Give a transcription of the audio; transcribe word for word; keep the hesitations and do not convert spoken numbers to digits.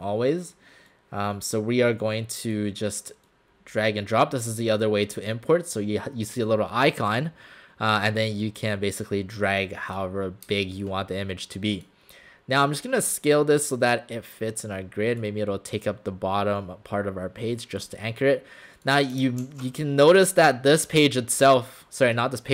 always. Um, so we are going to just drag and drop. This is the other way to import. So you, you see a little icon, uh, and then you can basically drag however big you want the image to be. Now I'm just going to scale this so that it fits in our grid. Maybe it'll take up the bottom part of our page just to anchor it. Now you, you can notice that this page itself, sorry, not this page,